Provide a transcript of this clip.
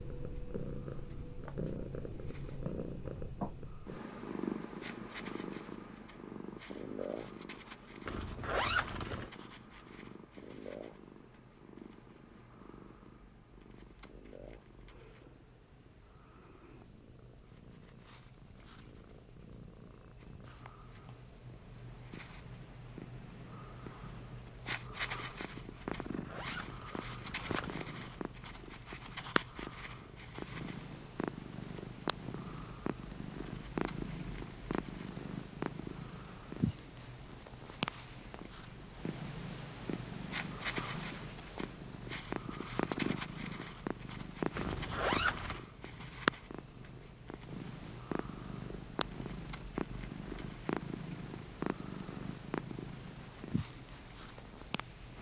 (no speech)